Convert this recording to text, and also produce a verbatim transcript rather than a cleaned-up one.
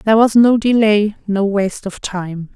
There was no delay, no waste of time.